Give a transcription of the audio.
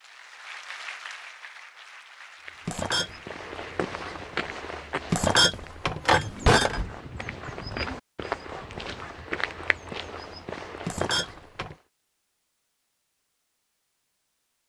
(no speech)